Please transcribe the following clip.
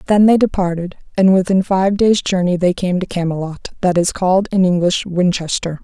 Then they departed, and within 5 days' journey they came to Camelot, that is called in English Winchester.